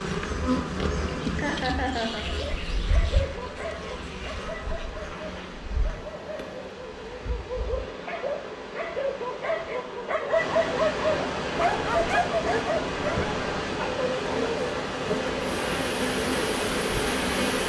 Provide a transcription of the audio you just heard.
(no speech)